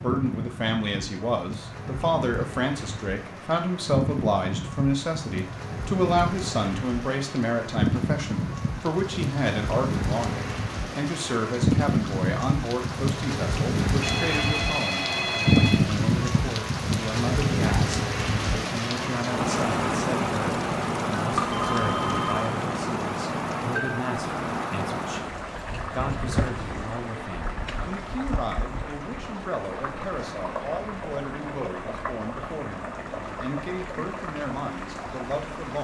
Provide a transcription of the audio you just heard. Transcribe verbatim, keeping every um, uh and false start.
Burdened with a family as he was, the father of Francis Drake found himself obliged, from necessity, to allow his son to embrace the maritime profession, for which he had an ardent longing, and to serve as cabin boy on board a coasting vessel which traded with Holland. And when the report of the unmotherly gas that came down outside said to her, "Now speak very reliable seas, O good master," answered she, "God preserve you and all your family." When the king arrived, a rich umbrella or parasol all embroidered in gold was borne before him, and gave birth in their minds the love for law.